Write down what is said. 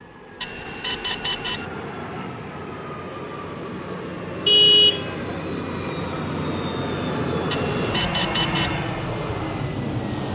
(no speech)